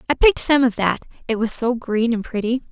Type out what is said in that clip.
I picked some of that. It was so green and pretty.